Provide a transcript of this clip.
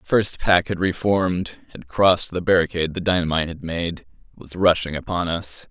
First Pack had reformed, had crossed the barricade the dynamite had made, was rushing upon us.